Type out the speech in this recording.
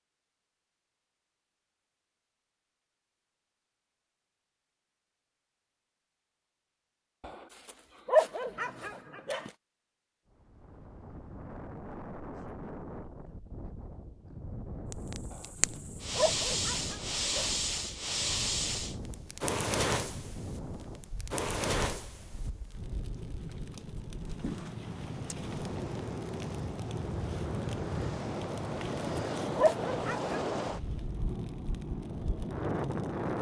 (no speech)